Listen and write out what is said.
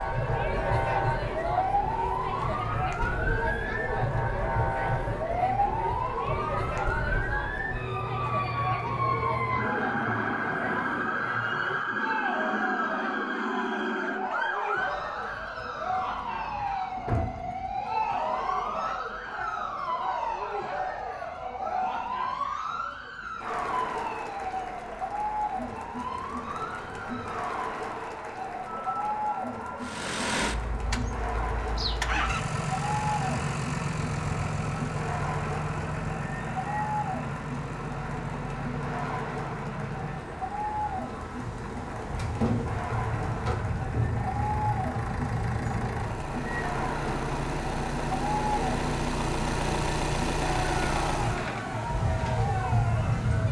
(no speech)